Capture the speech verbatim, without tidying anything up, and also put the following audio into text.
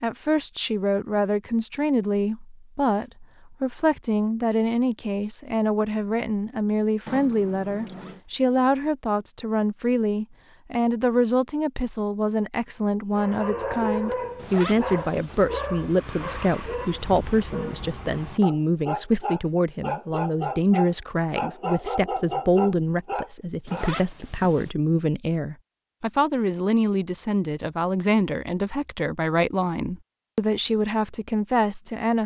At first she wrote rather constrainedly, but, reflecting that in any case Anna would have written a merely friendly letter, she allowed her thoughts to run freely, and the resulting epistle was an excellent one of its kind. It was answered by a burst from the lips of the scout, whose tall person was just then seen moving swiftly toward him along those dangerous crags with steps as bold and reckless as if he possessed the power to move in air. My father is lineally descended of Alexander and of Hector by right line. That she would have to confess to Anna